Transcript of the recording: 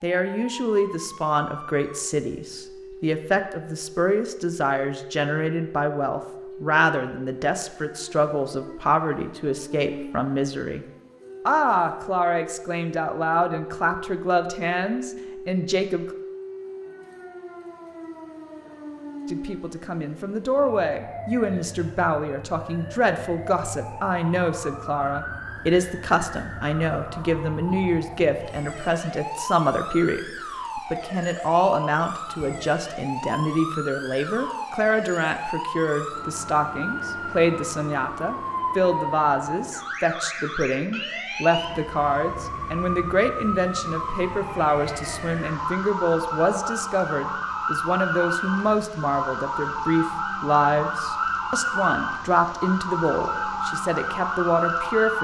They are usually the spawn of great cities, the effect of the spurious desires generated by wealth, rather than the desperate struggles of poverty to escape from misery. "Ah!" Clara exclaimed out loud and clapped her gloved hands, and Jacob to people to come in from the doorway. "You and Mr. Bowley are talking dreadful gossip." "I know," said Clara. "It is the custom, I know, to give them a New Year's gift and a present at some other period. But can it all amount to a just indemnity for their labor?" Clara Durrant procured the stockings, played the sonata, filled the vases, fetched the pudding, left the cards, and when the great invention of paper flowers to swim in finger bowls was discovered, was one of those who most marveled at their brief lives. Just one dropped into the bowl. She said it kept the water pure for